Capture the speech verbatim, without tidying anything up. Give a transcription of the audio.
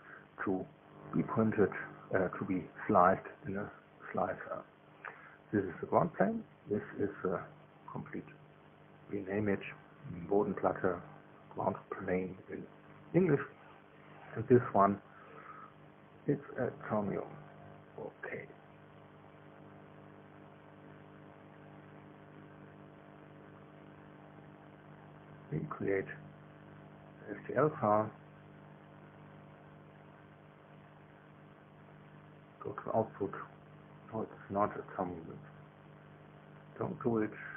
to be printed, uh, to be sliced in a slicer. This is the ground plane. This is a complete rename it, Bodenplatte, ground plane in English. And this one, it's a Tomio. Okay. We create S T L file, go to output. No, it's not a Tomio. Don't do it.